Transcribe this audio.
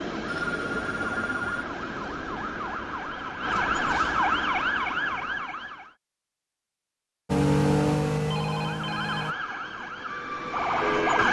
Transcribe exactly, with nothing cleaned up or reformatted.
(no speech)